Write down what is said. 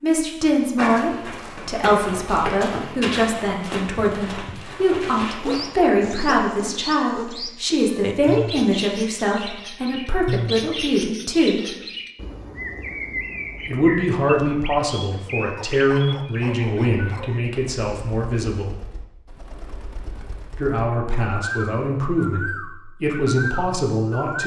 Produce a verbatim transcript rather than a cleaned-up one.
Mister Dinsmore, to Elsie's papa, who just then came toward them, you ought to be very proud of this child. She is the very image of yourself, and a perfect little beauty, too. It would be hardly possible for a tearing, raging wind to make itself more visible. After an hour passed without improvement, it was impossible not to